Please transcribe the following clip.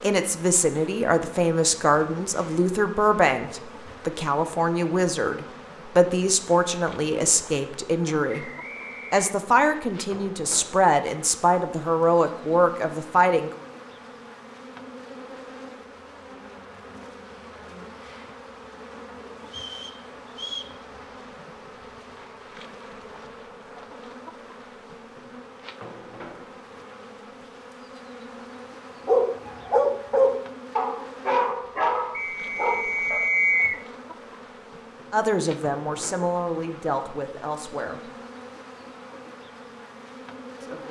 In its vicinity are the famous gardens of Luther Burbank, the California Wizard, but these fortunately escaped injury. As the fire continued to spread in spite of the heroic work of the fighting others of them were similarly dealt with elsewhere.